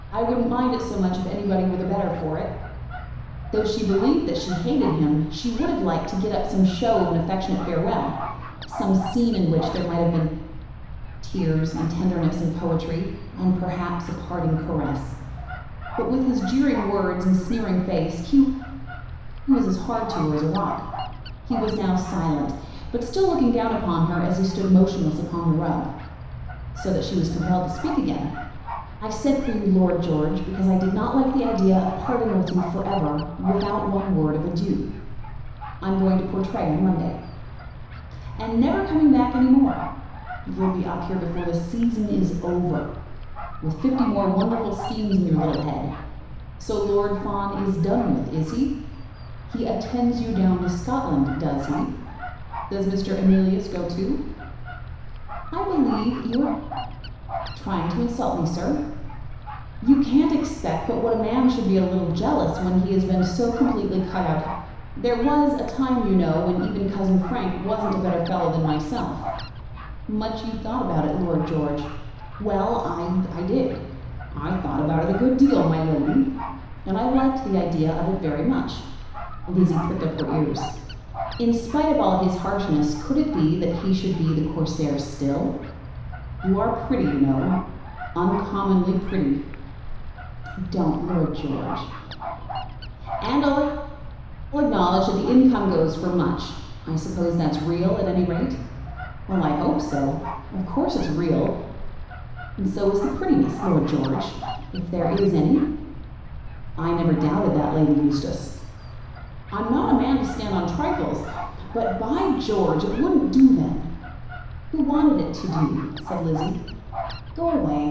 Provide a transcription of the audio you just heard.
I wouldn't mind it so much if anybody were the better for it. Though she believed that she hated him, she would have liked to get up some show of an affectionate farewell, some scene in which there might have been tears and tenderness and poetry, and perhaps a parting caress. But with his jeering words and sneering face, he was as hard to her as a rock. He was now silent, but still looking down upon her as he stood motionless upon the rug, so that she was compelled to speak again. I sent for you, Lord George, because I did not like the idea of parting with you forever without one word of adieu. I'm going to Portray on Monday, and never coming back anymore. You'll be up here before the season is over, with 50 more wonderful schemes in your little head. So Lord Fawn is done with, is he? He attends you down to Scotland, does he? Does Mr. Emilius go too? I believe you're trying to insult me, sir. You can't expect but what a man should be a little jealous when he has been so completely cut out. There was a time, you know, when even Cousin Frank wasn't a better fellow than myself. Much you thought about it, Lord George. Well, I did. I thought about it a good deal, my lady, and I liked the idea of it very much. Lizzie pricked up her ears. In spite of all his harshness, could it be that he should be the Corsair still? You are pretty, you know, uncommonly pretty. Don't, Lord George. And I'll acknowledge that the income goes for much. I suppose that's real at any rate? Well, I hope so. Of course it's real. And so is the prettiness, Lord George, if there is any. I never doubted that, Lady Eustace. I'm not a man to stand on trifles, but by George, it wouldn't do then. Who wanted it to do? Said Lizzie. Go away.